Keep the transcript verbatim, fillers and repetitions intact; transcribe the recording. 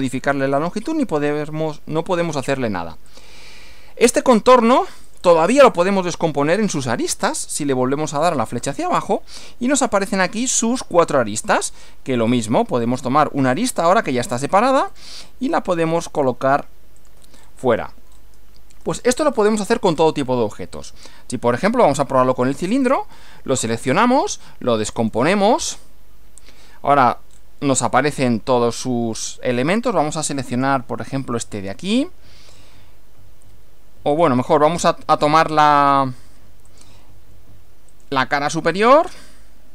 modificarle la longitud ni podemos, no podemos hacerle nada. Este contorno todavía lo podemos descomponer en sus aristas si le volvemos a dar a la flecha hacia abajo y nos aparecen aquí sus cuatro aristas, que lo mismo, podemos tomar una arista ahora que ya está separada y la podemos colocar fuera. Pues esto lo podemos hacer con todo tipo de objetos. Si por ejemplo vamos a probarlo con el cilindro, lo seleccionamos, lo descomponemos. Ahora nos aparecen todos sus elementos. Vamos a seleccionar por ejemplo este de aquí. O bueno, mejor vamos a, a tomar la, la cara superior.